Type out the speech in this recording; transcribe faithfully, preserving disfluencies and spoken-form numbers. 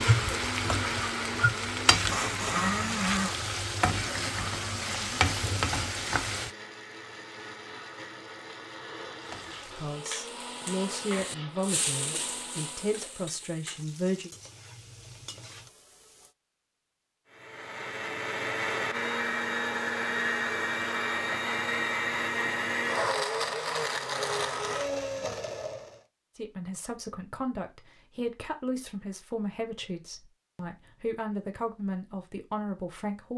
Pulse, nausea and vomiting, intense prostration verging. In his subsequent conduct, he had cut loose from his former habitudes, who, under the cognomen of the Honourable Frank Hall,